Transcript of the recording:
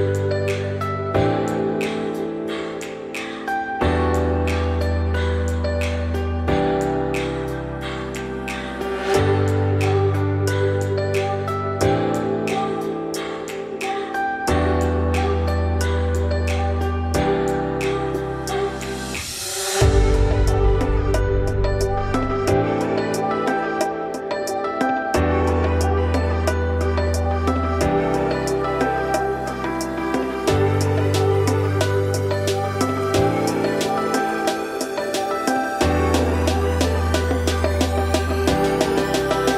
(no speech)